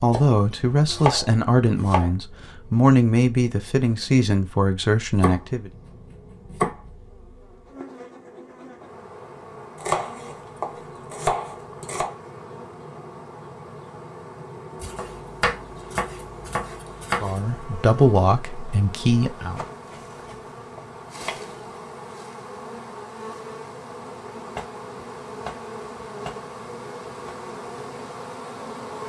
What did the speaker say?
Although, to restless and ardent minds, morning may be the fitting season for exertion and activity. Bar, double lock, and key out.